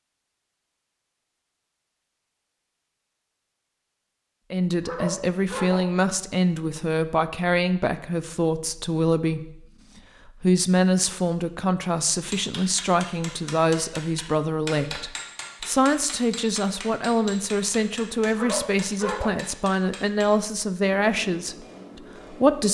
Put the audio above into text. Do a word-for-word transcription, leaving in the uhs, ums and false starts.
Ended as every feeling must end with her by carrying back her thoughts to Willoughby, whose manners formed a contrast sufficiently striking to those of his brother-elect. Science teaches us what elements are essential to every species of plants by an analysis of their ashes. What